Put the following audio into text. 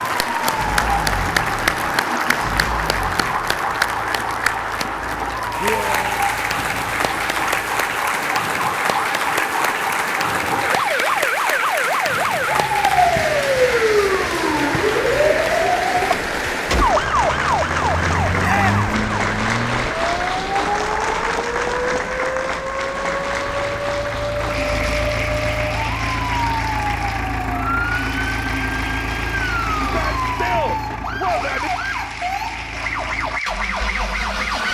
Stand still! Well then,